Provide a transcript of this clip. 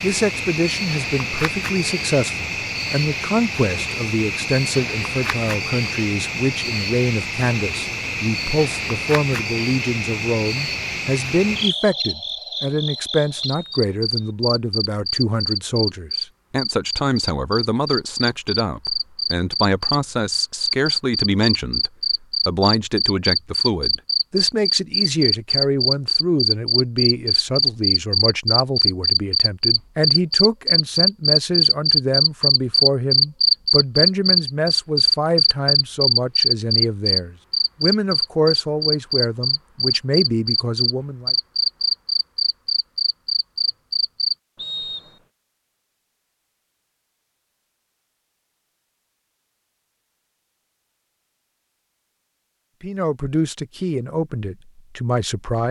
This expedition has been perfectly successful, and the conquest of the extensive and fertile countries which in the reign of Candace repulsed the formidable legions of Rome has been effected at an expense not greater than the blood of about 200 soldiers. At such times, however, the mother snatched it up, and by a process scarcely to be mentioned, obliged it to eject the fluid. This makes it easier to carry one through than it would be if subtleties or much novelty were to be attempted. And he took and sent messes unto them from before him, but Benjamin's mess was 5 times so much as any of theirs. Women, of course, always wear them, which may be because a woman like Pino produced a key and opened it. To my surprise,